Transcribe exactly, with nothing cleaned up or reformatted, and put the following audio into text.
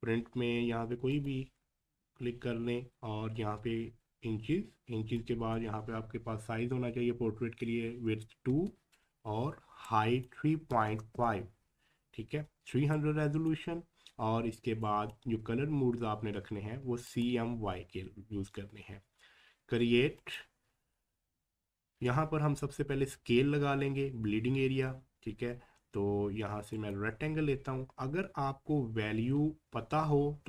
Print में यहाँ पे कोई भी क्लिक कर लें और यहाँ पे इंचेस इंचेस के बाद यहाँ पे आपके पास साइज़ होना चाहिए पोर्ट्रेट के लिए विड्थ टू और हाइट थ्री पॉइंट फाइव, ठीक है, थ्री हंड्रेड रेजोल्यूशन। और इसके बाद जो कलर मूड्स आपने रखने हैं वो सी एम वाई के यूज़ करने हैं। क्रिएट, यहाँ पर हम सबसे पहले स्केल लगा लेंगे ब्लीडिंग एरिया, ठीक है। तो यहाँ से मैं रेक्टेंगल लेता हूँ। अगर आपको वैल्यू पता हो